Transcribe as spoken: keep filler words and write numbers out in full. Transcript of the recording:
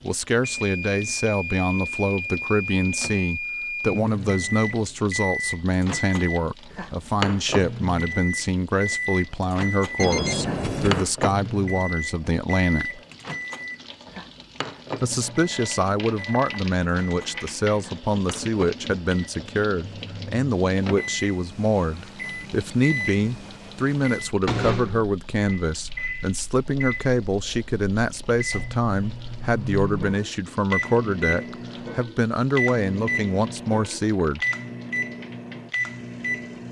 With scarcely a day's sail beyond the flow of the Caribbean Sea, that one of those noblest results of man's handiwork, a fine ship, might have been seen gracefully plowing her course through the sky-blue waters of the Atlantic. A suspicious eye would have marked the manner in which the sails upon the Sea Witch had been secured, and the way in which she was moored. If need be, three minutes would have covered her with canvas, and slipping her cable, she could in that space of time, had the order been issued from her quarterdeck, have been underway and looking once more seaward.